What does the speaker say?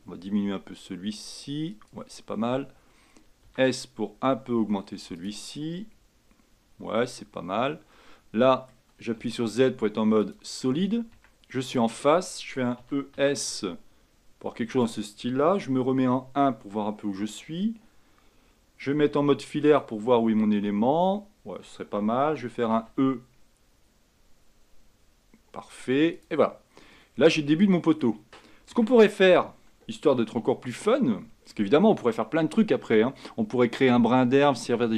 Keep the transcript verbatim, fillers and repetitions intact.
On va diminuer un peu celui-ci. Ouais, c'est pas mal. S pour un peu augmenter celui-ci. Ouais, c'est pas mal. Là, j'appuie sur Z pour être en mode solide. Je suis en face. Je fais un E S pour quelque chose dans ce style-là. Je me remets en un pour voir un peu où je suis. Je vais mettre en mode filaire pour voir où est mon élément. Ouais, ce serait pas mal. Je vais faire un E. Parfait. Et voilà. Là, j'ai le début de mon poteau. Ce qu'on pourrait faire, histoire d'être encore plus fun, parce qu'évidemment, on pourrait faire plein de trucs après. Hein. On pourrait créer un brin d'herbe, servir des